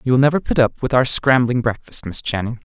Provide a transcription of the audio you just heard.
You will never put up with our scrambling breakfast, Miss Channing.